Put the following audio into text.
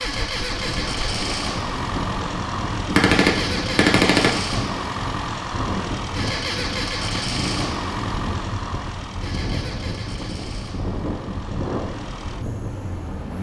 (no speech)